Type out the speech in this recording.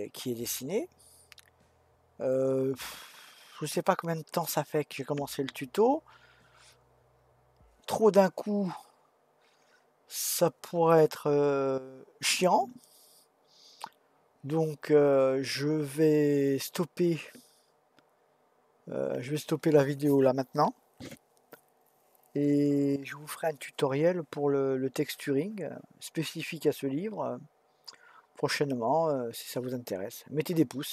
qui est dessiné. Je sais pas combien de temps ça fait que j'ai commencé le tuto. Trop d'un coup, ça pourrait être chiant. Donc je vais stopper la vidéo là maintenant. Et je vous ferai un tutoriel pour le texturing spécifique à ce livre prochainement si ça vous intéresse. Mettez des pouces.